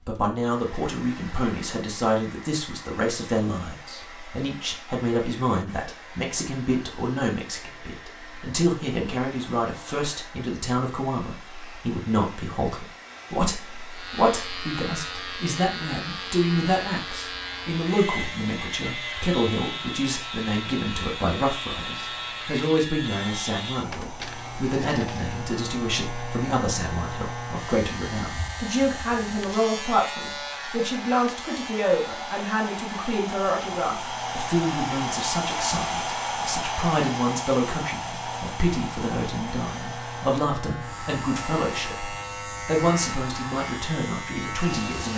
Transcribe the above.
But by now the Puerto Rican ponies had decided that this was the race of their lives, and each had made up his mind that Mexican bit or no Mexican bit, until he had carried his rider first into the town of Coamo, he would not be halted. What? He gasped. Is that man doing with that axe? In the local nomenclature, Kettle Hill, which is the name given to it by Rough Riders, has always been known as San Juan Hill, with an added name to distinguish it from the other San Juan Hill of greater renown. The Duke handed him a roll of parchment, which he glanced critically over and handed to the Queen for her autograph. Filled with moments of such excitement, of such pride in one's fellow countrymen, of pity for the hurt and dying, of laughter and good fellowship, that one supposed he might return after even 20 years in